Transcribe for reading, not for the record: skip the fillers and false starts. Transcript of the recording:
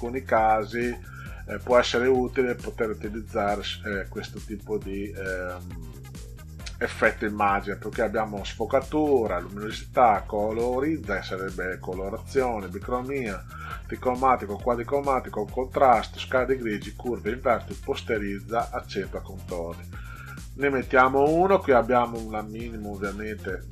alcuni casi può essere utile poter utilizzare questo tipo di effetto immagine, perché abbiamo sfocatura, luminosità, colorizza, sarebbe colorazione, bicromia, tricromatico, quadricromatico, contrasto, scale grigi, curve, inverte, posterizza, accentua contorni. Ne mettiamo uno, qui abbiamo un minimo ovviamente